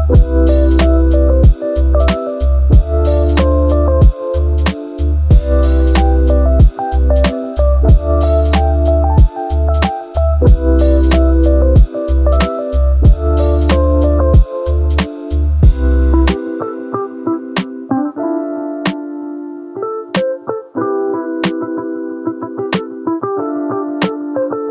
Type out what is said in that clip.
(no speech)